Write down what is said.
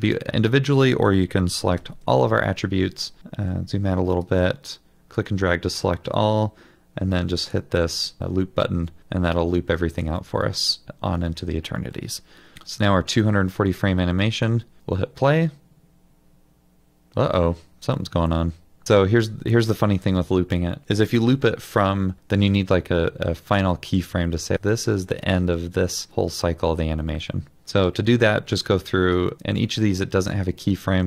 be individually, or you can select all of our attributes, zoom out a little bit, click and drag to select all, and then just hit this loop button, and that'll loop everything out for us on into the eternities. So now our 240 frame animation, we'll hit play. Uh-oh, something's going on. So here's the funny thing with looping it, is if you loop it from, then you need like a final keyframe to say this is the end of this whole cycle of the animation. So to do that, just go through, and each of these, it doesn't have a keyframe.